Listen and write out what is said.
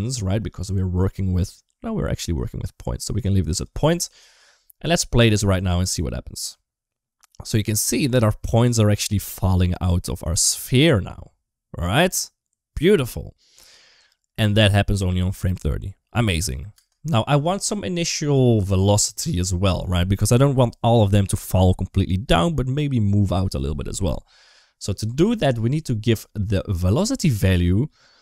right? Because we're working with, no, we're actually working with points. So we can leave this at points. And let's play this right now and see what happens. So you can see that our points are actually falling out of our sphere now. All right? Beautiful. And that happens only on frame 30. Amazing. Now I want some initial velocity as well, right? Because I don't want all of them to fall completely down, but maybe move out a little bit as well. So to do that, we need to give the velocity value